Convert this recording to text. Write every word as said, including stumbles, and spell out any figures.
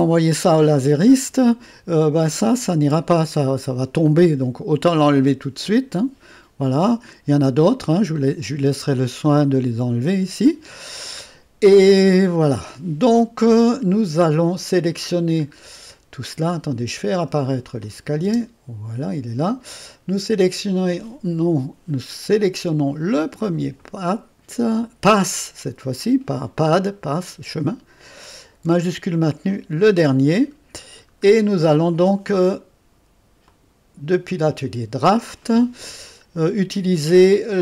Envoyer ça au lasériste, euh, ben ça, ça n'ira pas, ça, ça va tomber, donc autant l'enlever tout de suite. Hein. Voilà, il y en a d'autres, hein. je, je lui laisserai le soin de les enlever ici. Et voilà, donc euh, nous allons sélectionner tout cela. Attendez, je fais apparaître l'escalier. Voilà, il est là. Nous sélectionnons, non, nous sélectionnons le premier path, pass cette fois-ci, pas pad, pass, chemin. Majuscule maintenu, le dernier. Et nous allons donc, euh, depuis l'atelier draft, euh, utiliser